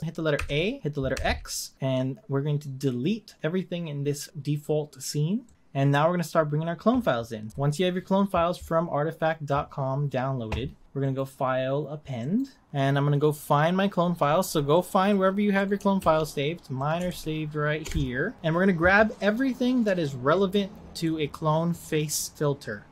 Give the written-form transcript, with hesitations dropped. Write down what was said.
hit the letter A, hit the letter X, and we're going to delete everything in this default scene. And now we're going to start bringing our clone files in. Once you have your clone files from artifact.com downloaded, we're going to go File, Append, and I'm going to go find my clone files. So go find wherever you have your clone files saved. Mine are saved right here. And we're going to grab everything that is relevant to a clone face filter.